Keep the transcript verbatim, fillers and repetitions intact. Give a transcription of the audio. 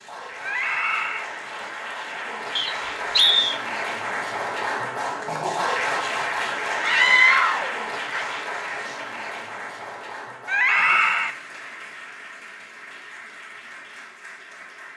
(no speech)